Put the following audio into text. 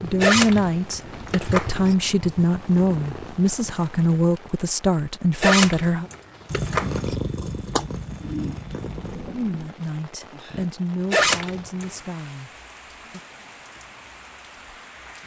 During the night, at what time she did not know, Mrs. Hockin awoke with a start, and found that her husband that night, and no clouds in the sky.